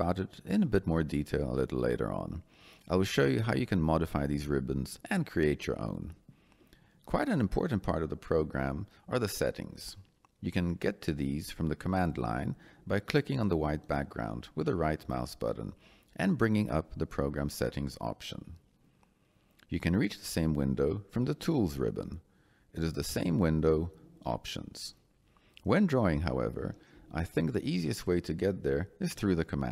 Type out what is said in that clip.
about it in a bit more detail a little later on. I will show you how you can modify these ribbons and create your own. Quite an important part of the program are the settings. You can get to these from the command line by clicking on the white background with the right mouse button and bringing up the Program Settings option. You can reach the same window from the Tools ribbon. It is the same window, Options. When drawing, however, I think the easiest way to get there is through the command